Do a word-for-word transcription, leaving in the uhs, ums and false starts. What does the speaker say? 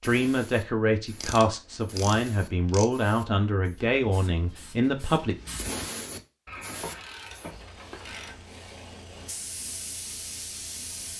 Streamer-decorated casks of wine have been rolled out under a gay awning in the public.